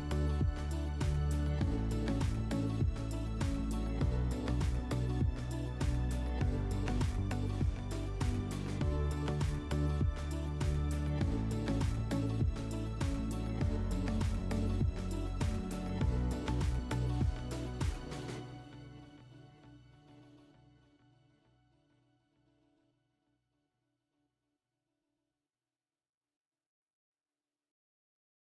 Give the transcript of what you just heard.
(no speech)